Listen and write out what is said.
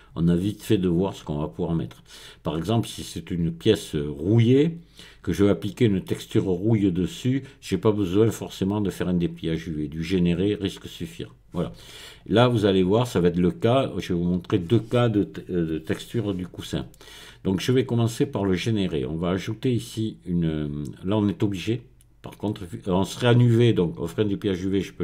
on a vite fait de voir ce qu'on va pouvoir mettre. Par exemple, si c'est une pièce rouillée, que je vais appliquer une texture rouille dessus, je n'ai pas besoin forcément de faire un dépliage UV. Du généré risque suffire. Voilà. Là, vous allez voir, ça va être le cas. Je vais vous montrer 2 cas de texture du coussin. Donc, je vais commencer par le généré. On va ajouter ici une... Là, on est obligé. Par contre, on serait en UV, donc on ferait un dépliage UV, je peux